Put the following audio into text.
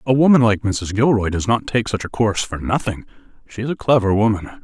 A woman like Mrs. Gilroy does not take such a course for nothing. She's a clever woman.